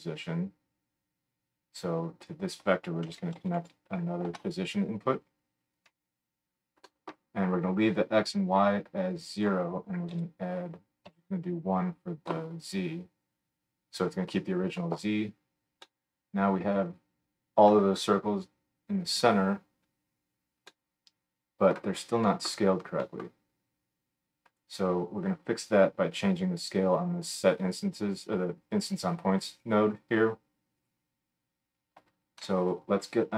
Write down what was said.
position. So to this vector, we're just going to connect another position input. And we're going to leave the x and y as 0, and we're going to add, we're going to do 1 for the z. So it's going to keep the original z. Now we have all of those circles in the center, but they're still not scaled correctly. So we're going to fix that by changing the scale on the set instances, or the instance on points node here. So let's get